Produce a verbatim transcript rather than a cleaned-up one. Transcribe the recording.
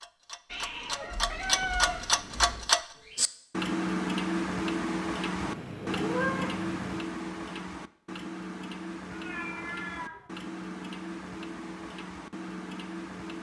(no speech)